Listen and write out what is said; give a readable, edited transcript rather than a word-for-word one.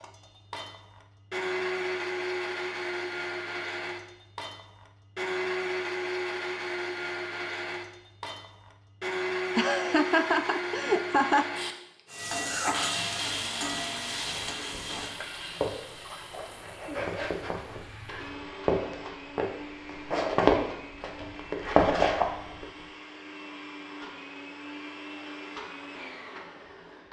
(no speech)